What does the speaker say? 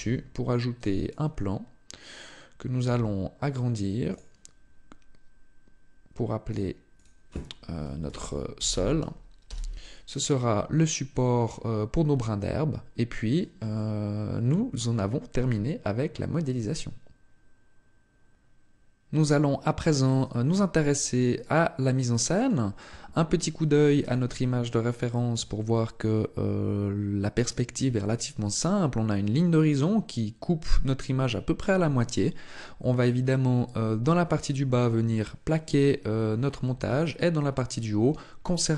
pour ajouter un plan que nous allons agrandir pour appeler notre sol. Ce sera le support pour nos brins d'herbe et puis nous en avons terminé avec la modélisation. Nous allons à présent nous intéresser à la mise en scène. Un petit coup d'œil à notre image de référence pour voir que la perspective est relativement simple. On a une ligne d'horizon qui coupe notre image à peu près à la moitié. On va évidemment dans la partie du bas venir plaquer notre montage et dans la partie du haut conserver